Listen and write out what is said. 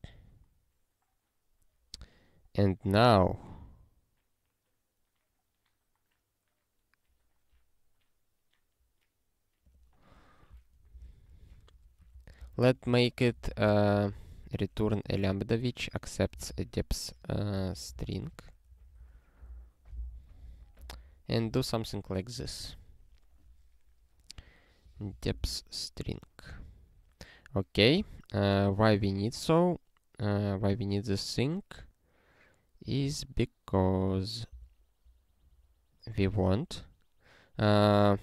And now let's make it return a lambda which accepts a depth string, and do something like this. Depth string. Okay, why we need why we need this thing is because we want